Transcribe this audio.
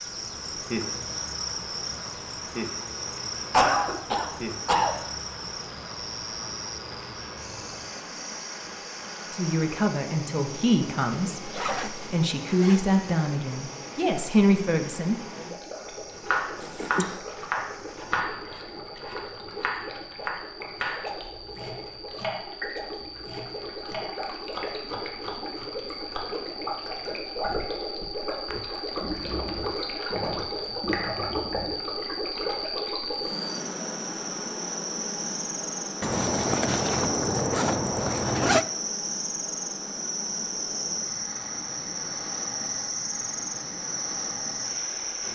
So you recover until he comes, and she coolly sat down again. Yes, Henry Ferguson.